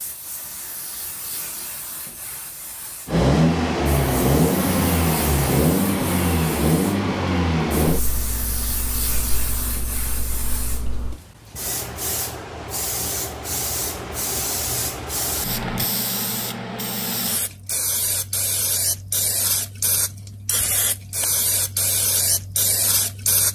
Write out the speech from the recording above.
(no speech)